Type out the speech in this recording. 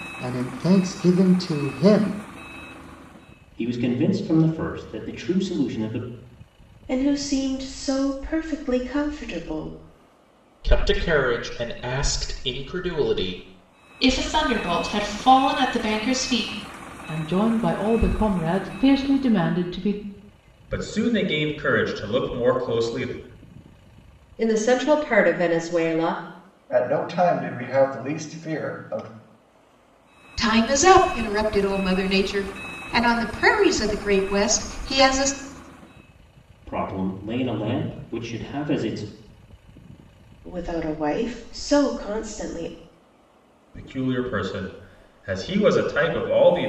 and in thanksgiving to him. He was convinced from the first that the true solution of the... And who seemed so perfectly comfortable. Kept a carriage and asked incredulity. If a thunderbolt had fallen at the banker's feet, and joined by all the comrades, fiercely demanded to be... But soon they gained courage to look more closely. In the central part of Venezuela, at no time did we have the least fear of... Time is up, interrupted Old Mother Nature. And on the prairies of the Great West, he has a... Problem lay in a land which should have as its... Without a wife, so constantly... Peculiar person, as he was a type of all the...